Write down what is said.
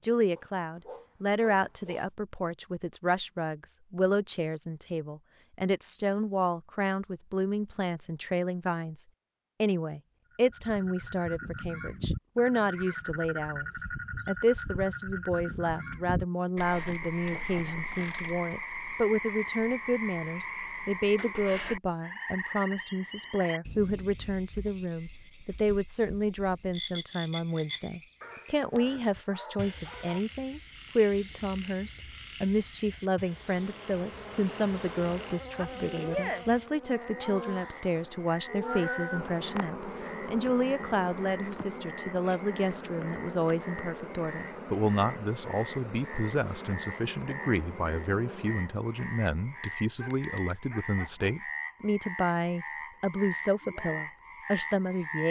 Julia Cloud led her out to the upper porch with its rush rugs, willow chairs and table, and its stone wall crowned with blooming plants and trailing vines. "Anyway, it's time we started for Cambridge. We're not used to late hours." At this the rest of the boys laughed rather more loudly than the occasion seemed to warrant, but with a return of good manners they bade the girls good bye, and promised Mrs. Blair, who had returned to their room, that they would certainly drop in sometime on Wednesday. "Can't we have first choice of anything?" queried Tom Hurst, a mischief-loving friend of Philip's, whom some of the girls distrusted a little. Leslie took the children upstairs to wash their faces and freshen up, and Julia Cloud led her sister to the lovely guest room that was always in perfect order. "But will not this also be possessed in sufficient degree by a very few intelligent men, diffusively elected within the state?" "Me to buy a blue sofa pillow, or some other